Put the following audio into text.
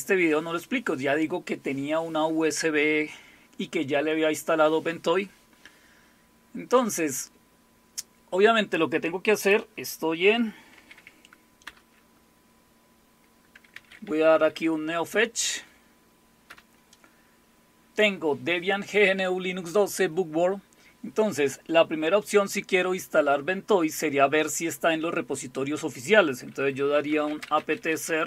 Este video no lo explico, ya digo que tenía una USB y que ya le había instalado Ventoy. Entonces, obviamente lo que tengo que hacer, voy a dar aquí un NeoFetch. Tengo Debian GNU Linux 12 Bookworm. Entonces, la primera opción si quiero instalar Ventoy sería ver si está en los repositorios oficiales. Entonces yo daría un apt-ser